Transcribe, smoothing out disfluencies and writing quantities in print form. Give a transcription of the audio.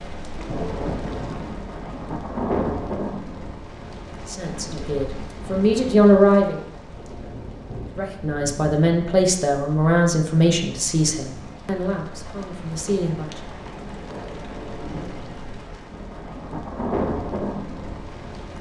Sense appeared, for immediately on arriving, recognized by the men placed there on Morin's information to seize him, and lamps hung from the ceiling above.